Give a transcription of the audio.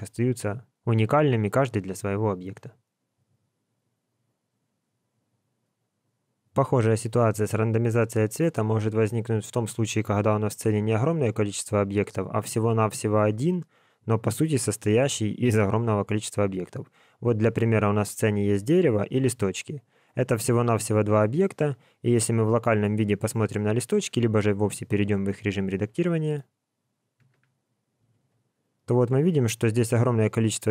остаются уникальными каждый для своего объекта. Похожая ситуация с рандомизацией цвета может возникнуть в том случае, когда у нас в целе не огромное количество объектов, а всего-навсего один, но по сути состоящий из огромного количества объектов. Вот для примера у нас в сцене есть дерево и листочки. Это всего-навсего два объекта, и если мы в локальном виде посмотрим на листочки, либо же вовсе перейдем в их режим редактирования, то вот мы видим, что здесь огромное количество